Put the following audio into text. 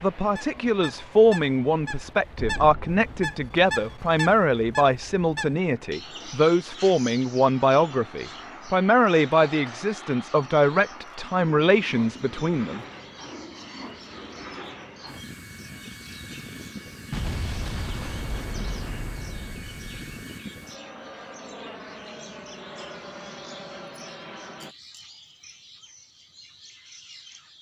The particulars forming one perspective are connected together primarily by simultaneity, those forming one biography, primarily by the existence of direct time relations between them.